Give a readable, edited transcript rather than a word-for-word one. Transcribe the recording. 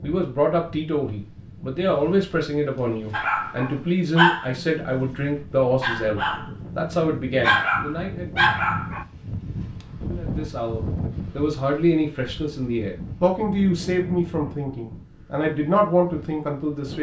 He was brought up teetotal, but they are always pressing it upon you. And to please him, I said I would drink the horse's health. That's how it began. The night had been at this hour. There was hardly any freshness in the air. Talking to you saved me from thinking, and I did not want to think until this